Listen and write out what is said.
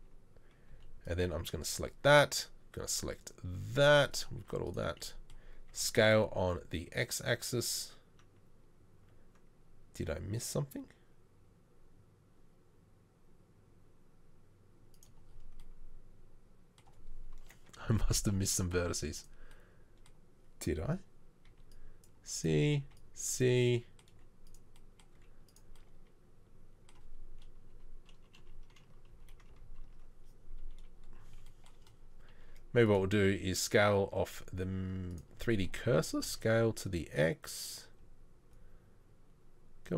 And then I'm just going to select that. I'm going to select that. We've got all that. Scale on the x-axis. Did I miss something? I must have missed some vertices. Did I? C. Maybe what we'll do is scale off the 3D cursor, scale to the X. Come